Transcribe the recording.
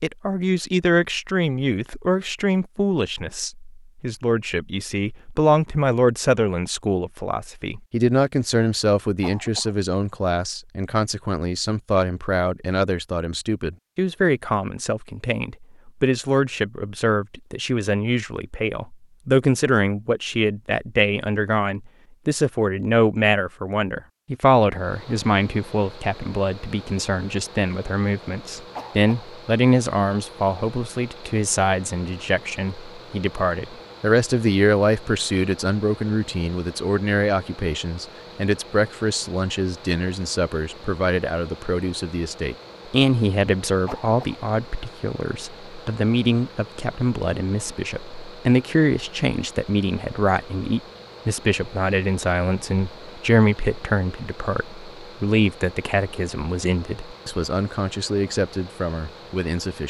it argues either extreme youth or extreme foolishness. His lordship, you see, belonged to my Lord Sutherland's school of philosophy. He did not concern himself with the interests of his own class, and consequently some thought him proud and others thought him stupid. She was very calm and self-contained, but his lordship observed that she was unusually pale. Though considering what she had that day undergone, this afforded no matter for wonder. He followed her, his mind too full of Captain Blood to be concerned just then with her movements. Then, letting his arms fall hopelessly to his sides in dejection, he departed. The rest of the year life pursued its unbroken routine with its ordinary occupations, and its breakfasts, lunches, dinners, and suppers provided out of the produce of the estate. And he had observed all the odd particulars of the meeting of Captain Blood and Miss Bishop, and the curious change that meeting had wrought in each. Miss Bishop nodded in silence, and Jeremy Pitt turned to depart, relieved that the catechism was ended. This was unconsciously accepted from her with insufficient